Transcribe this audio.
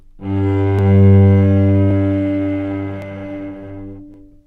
(no speech)